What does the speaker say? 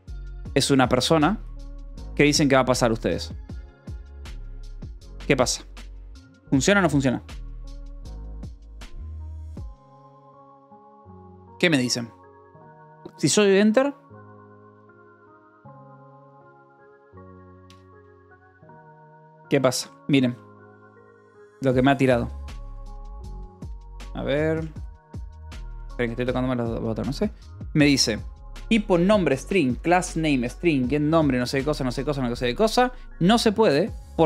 es una persona, ¿qué dicen que va a pasar ustedes? ¿Qué pasa? ¿Funciona o no funciona? ¿Qué me dicen? Si soy enter... ¿Qué pasa? Miren. Lo que me ha tirado. A ver... Esperen que estoy tocándome los botones, no sé. Me dice... Tipo nombre string, class name string, get nombre, no sé qué cosa, no sé qué cosa, no sé qué cosa. No se puede...